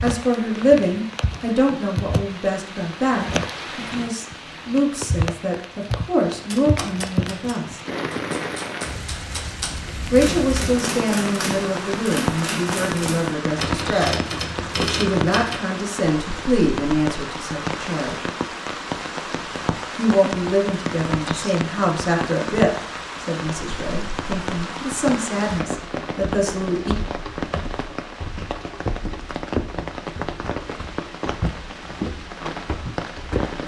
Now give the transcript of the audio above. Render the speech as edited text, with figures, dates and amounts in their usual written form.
As for her living, I don't know what will be best about that, because Luke says that, of course, we'll come and live with us. Rachel was still standing in the middle of the room when she heard her lover thus described, but she would not condescend to plead in answer to such a charge. "You won't be living together in the same house after a bit," said Mrs. Ray, thinking with some sadness that thus